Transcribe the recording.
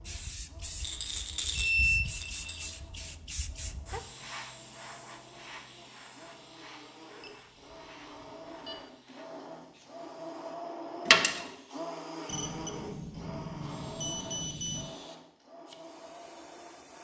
(no speech)